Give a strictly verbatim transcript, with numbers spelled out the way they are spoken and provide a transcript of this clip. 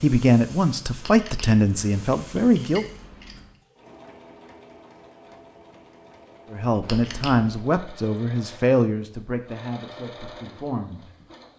He began at once to fight the tendency and felt very guilty for help, and at times wept over his failures to break the habit so quickly formed.